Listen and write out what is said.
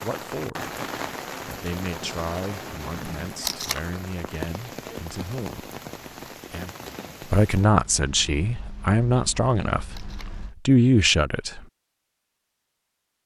What for? That they may try, a month hence, to marry me again, and to whom? But I cannot, said she. I am not strong enough. Do you shut it.